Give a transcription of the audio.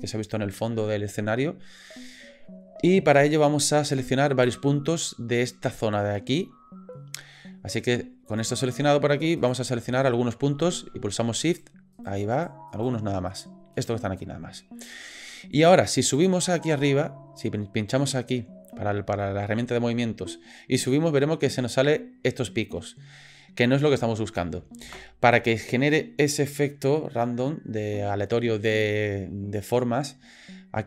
que se ha visto en el fondo del escenario. Y para ello vamos a seleccionar varios puntos de esta zona de aquí. Así que con esto seleccionado por aquí, vamos a seleccionar algunos puntos y pulsamos Shift. Ahí va, algunos nada más. Estos que están aquí nada más. Y ahora, si subimos aquí arriba, si pinchamos aquí para la herramienta de movimientos y subimos, veremos que se nos sale estos picos, que no es lo que estamos buscando. Para que genere ese efecto random, aleatorio de formas, aquí